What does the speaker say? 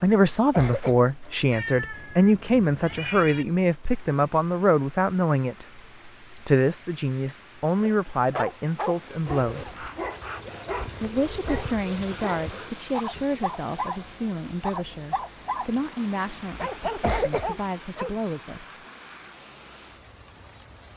"I never saw them before," she answered, "and you came in such a hurry that you may have picked them up on the road without knowing it." To this the genius only replied by insults and blows. The wish of procuring her regard, which she had assured herself of his feeling in Derbyshire, could not in rational expectation survive such a blow as this.